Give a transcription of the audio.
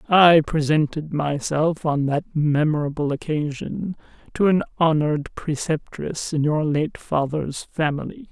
I presented myself on that memorable occasion to an honored preceptress in your late father's family.